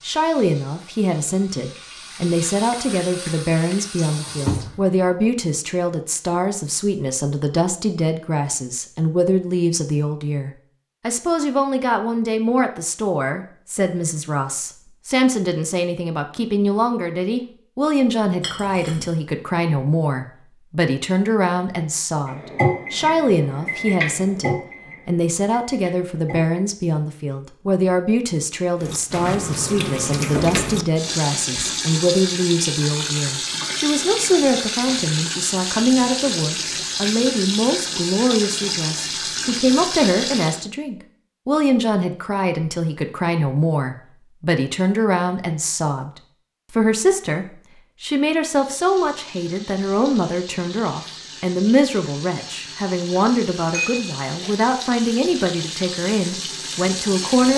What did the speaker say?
Shyly enough, he had assented, and they set out together for the barrens beyond the field, where the arbutus trailed its stars of sweetness under the dusty dead grasses and withered leaves of the old year. "I suppose you've only got 1 day more at the store," said Mrs. Ross. "Samson didn't say anything about keeping you longer, did he?" William John had cried until he could cry no more, but he turned around and sobbed. Shyly enough, he had assented, and they set out together for the barrens beyond the field, where the arbutus trailed its stars of sweetness under the dusty dead grasses and withered leaves of the old year. She was no sooner at the fountain than she saw coming out of the wood a lady most gloriously dressed, who came up to her and asked to drink. William John had cried until he could cry no more, but he turned around and sobbed. For her sister, she made herself so much hated that her own mother turned her off, and the miserable wretch, having wandered about a good while without finding anybody to take her in, went to a corner